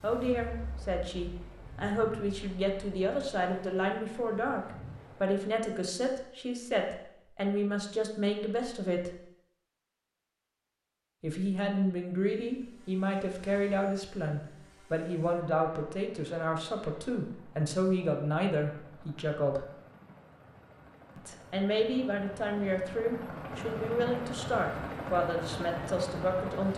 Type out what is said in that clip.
"Oh dear," said she, "I hoped we should get to the other side of the line before dark. But if Netteke's set, she's set, and we must just make the best of it." If he hadn't been greedy, he might have carried out his plan, but he wanted our potatoes and our supper too, and so he got neither, he chuckled. "And maybe by the time we are through, she'll be willing to start," Father De Smet tossed the bucket onto